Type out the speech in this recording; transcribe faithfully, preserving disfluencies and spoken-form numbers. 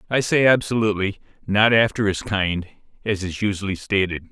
I say absolutely, not after as kind as is usually stated.